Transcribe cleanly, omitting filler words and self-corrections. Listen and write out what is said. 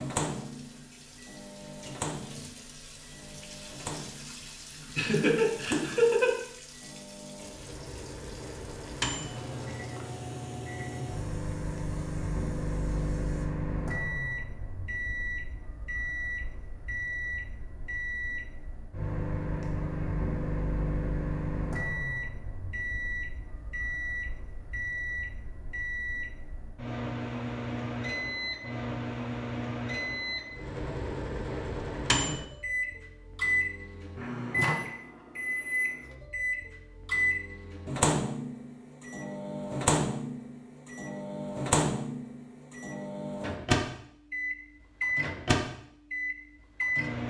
(no speech)